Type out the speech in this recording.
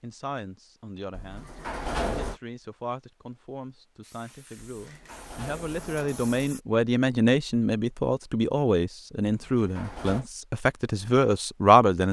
In science, on the other hand, in history, so far as it conforms to scientific rule, we have a literary domain where the imagination may be thought to be always an intruder. Affected his verse rather than